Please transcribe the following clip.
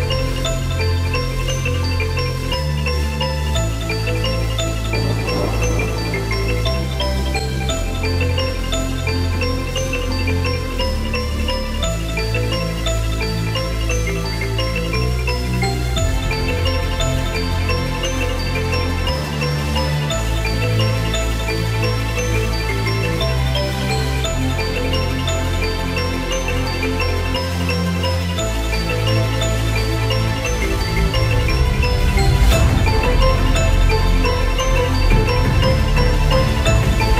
(no speech)